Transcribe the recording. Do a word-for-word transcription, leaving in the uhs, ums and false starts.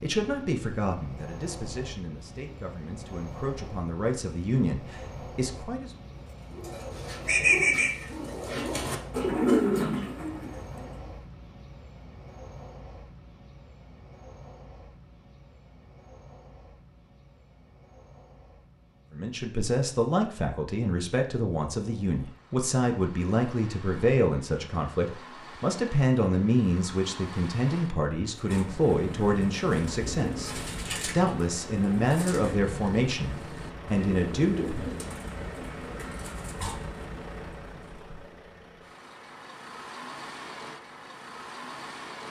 It should not be forgotten that a disposition in the state governments to encroach upon the rights of the Union is quite as... Government should possess the like faculty in respect to the wants of the Union. What side would be likely to prevail in such conflict must depend on the means which the contending parties could employ toward ensuring success, doubtless in the manner of their formation and in a due...